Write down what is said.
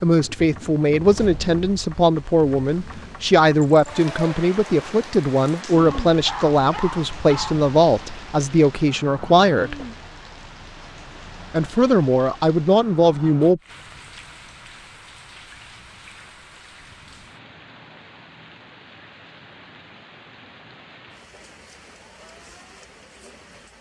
the most faithful maid was in attendance upon the poor woman. She either wept in company with the afflicted one, or replenished the lamp which was placed in the vault, as the occasion required. And furthermore, I would not involve you more.